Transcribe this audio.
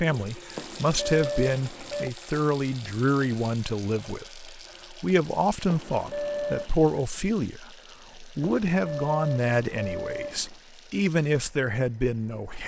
family must have been a thoroughly dreary one to live with. We have often thought that poor Ophelia would have gone mad anyways, even if there had been no